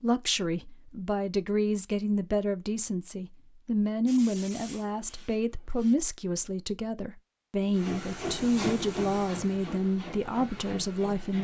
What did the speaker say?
Luxury by degrees getting the better of decency, the men and women at last bathed promiscuously together. Vain that 2 rigid laws made them the arbiters of life and